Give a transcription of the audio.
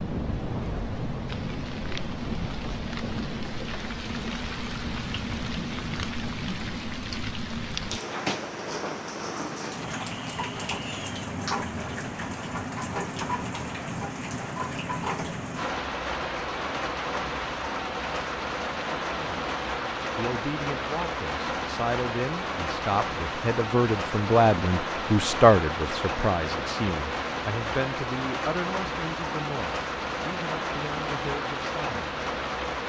The obedient Watkins sidled in and stopped with head averted from Gladwin, who started with surprise at seeing him. "I have been to the uttermost ends of the North, even up beyond the hills of Shire."